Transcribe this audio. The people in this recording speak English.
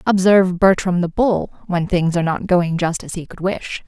Observe Bertram the bull when things are not going just as he could wish.